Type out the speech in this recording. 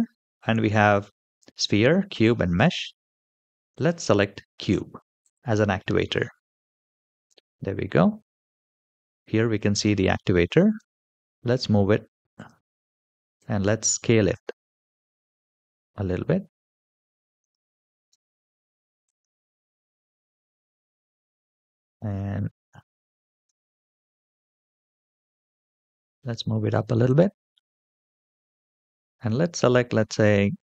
and we have sphere, cube, and mesh. Let's select cube as an activator. There we go. Here we can see the activator. Let's move it and let's scale it a little bit. And let's move it up a little bit. And let's select, let's say,